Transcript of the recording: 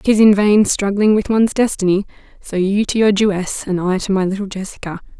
'Tis in vain struggling with one's destiny, so you to your Jewess, and I to my little Jessica.